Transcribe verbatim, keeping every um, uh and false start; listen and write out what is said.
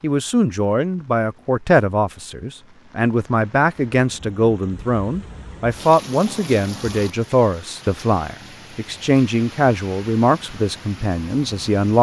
He was soon joined by a quartet of officers, and with my back against a golden throne, I fought once again for Dejah Thoris, the Flyer, exchanging casual remarks with his companions as he unlocked